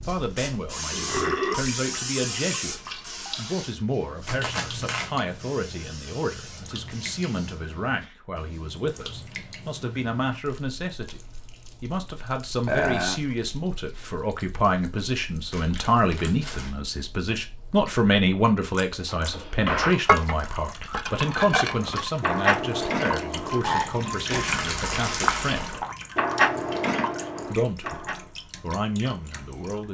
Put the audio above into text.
Father Benwell, my dear, turns out to be a Jesuit, and what is more, a person of such high authority in the order that his concealment of his rank while he was with us must have been a matter of necessity. He must have had some very serious motive for occupying a position so entirely beneath him as his position. Not from any wonderful exercise of penetration on my part, but in consequence of something I have just heard in the course of conversation with a Catholic friend. Don't, for I'm young and the world